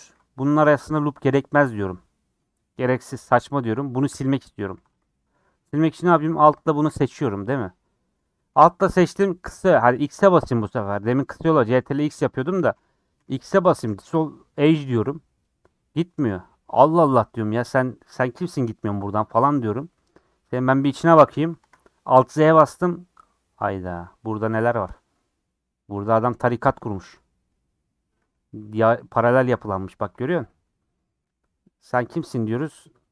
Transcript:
Bunlar arasında loop gerekmez diyorum. Gereksiz, saçma diyorum. Bunu silmek istiyorum. Silmek için ne yapayım? Altta bunu seçiyorum değil mi? Altta seçtim, kısa. Hadi X'e basayım bu sefer. Demin kısa yola CTRL X yapıyordum da. X'e basayım. Dissolve Age diyorum. Gitmiyor. Allah Allah diyorum ya, sen kimsin gitmiyorsun buradan falan diyorum. Şimdi ben bir içine bakayım. Alt Z'ye bastım. Hayda. Burada neler var? Burada adam tarikat kurmuş. Ya, paralel yapılanmış. Bak görüyor musun? Sen kimsin diyoruz.